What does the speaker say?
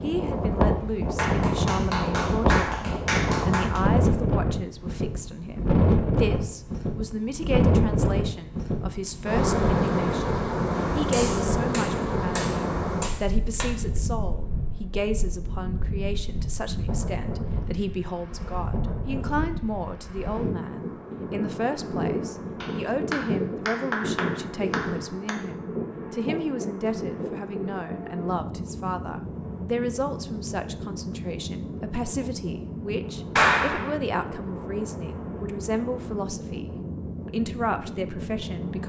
He had been let loose in the Charlemagne courtyard, and the eyes of the watchers were fixed on him. This was the mitigated translation of his first indignation. He gazes so much on humanity that he perceives its soul. He gazes upon creation to such an extent that he beholds God. He inclined more to the old man. In the first place, he owed to him the revolution which had taken place within him. To him he was indebted for having known and loved his father. There results from such concentration a passivity which, if it were the outcome of reasoning, would resemble philosophy, interrupt their profession because